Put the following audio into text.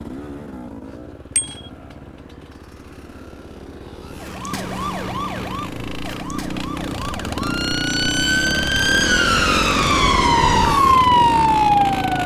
(no speech)